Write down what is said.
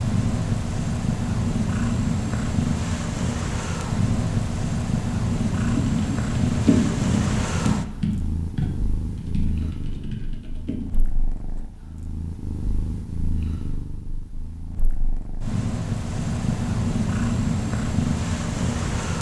(no speech)